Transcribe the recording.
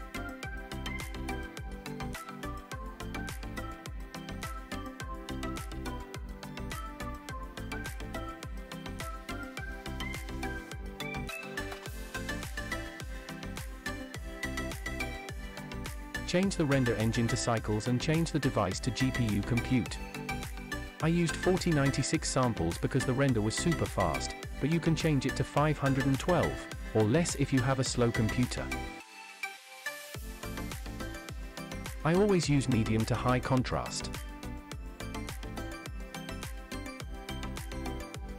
Change the render engine to cycles and change the device to GPU compute. I used 4096 samples because the render was super fast, but you can change it to 512, or less if you have a slow computer. I always use medium to high contrast.